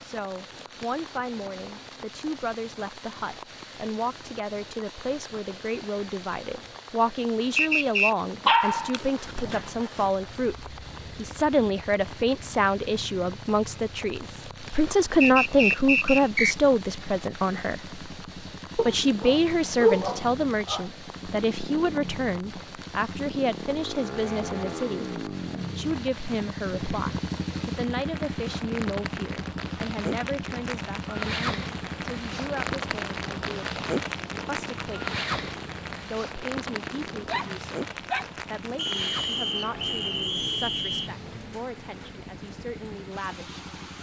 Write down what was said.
So, one fine morning, the two brothers left the hut and walked together to the place where the great road divided. Walking leisurely along and stooping to pick up some fallen fruit, he suddenly heard a faint sound issue amongst the trees. The princess could not think who could have bestowed this present on her, but she bade her servant to tell the merchant that if he would return after he had finished his business in the city, she would give him her reply. But the Knight of the Fish knew no fear, and had never turned his back on the enemy, so he drew out his hand and drew it. Must acquaint, though it pains me deeply to do so, that lately you have not treated me with such respect or attention as you certainly lavished